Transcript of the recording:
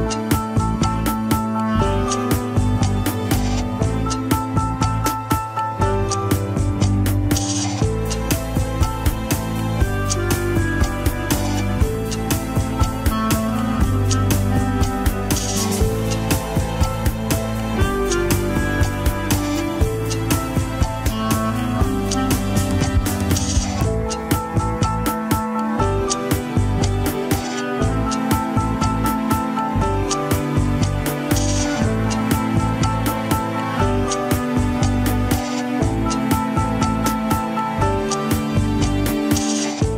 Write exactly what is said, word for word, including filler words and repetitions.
(no speech)